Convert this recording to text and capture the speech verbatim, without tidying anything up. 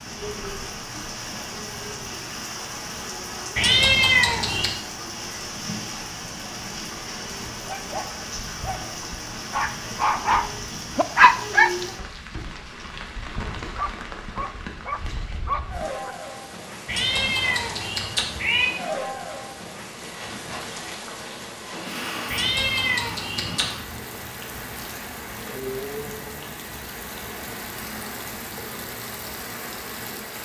(no speech)